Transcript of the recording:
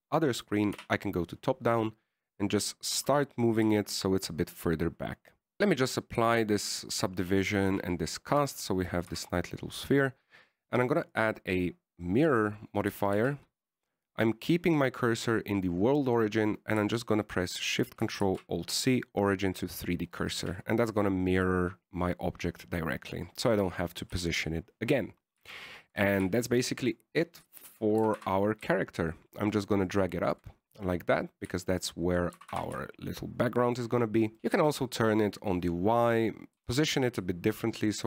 other screen, I can go to top down and just start moving it so it's a bit further back. Let me just apply this subdivision and this cast so we have this nice little sphere. And I'm going to add a mirror modifier. I'm keeping my cursor in the world origin, and I'm just going to press Shift Control Alt C, origin to 3D cursor, and that's going to mirror my object directly, so I don't have to position it again. And that's basically it for our character. I'm just going to drag it up like that, because that's where our little background is going to be. You can also turn it on the Y, position it a bit differently, so